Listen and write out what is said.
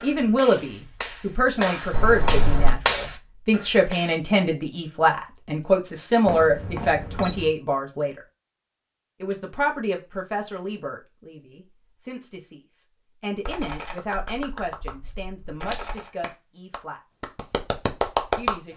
Even Willoughby, who personally prefers Picking Natural, thinks Chopin intended the E-flat and quotes a similar effect 28 bars later. It was the property of Professor Levy, since deceased, and in it, without any question, stands the much-discussed E-flat. Beauties